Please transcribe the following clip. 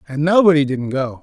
and nobody didn't go.